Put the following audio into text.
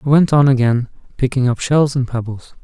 went on again, picking up shells and pebbles.